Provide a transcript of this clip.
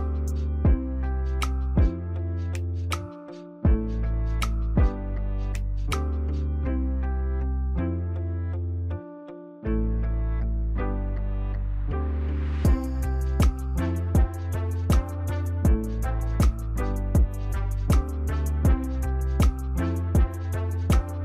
(no speech)